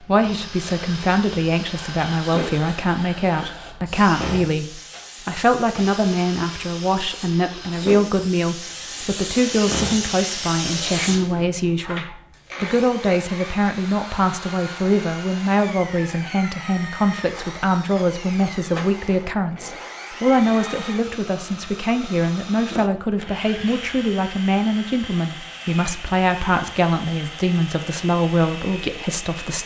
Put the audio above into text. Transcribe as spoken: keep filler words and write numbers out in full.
Why he should be so confoundedly anxious about my welfare I can't make out. I can't, really. I felt like another man after a wash, a nip, and a real good meal, with the two girls sitting close by and chatting away as usual. The good old days have apparently not passed away forever, when mail robberies and hand-to-hand conflicts with armed robbers were matters of weekly occurrence. All I know is that he lived with us since we came here, and that no fellow could have behaved more truly like a man and a gentleman. We must play our parts gallantly as demons of this lower world, or get hissed off the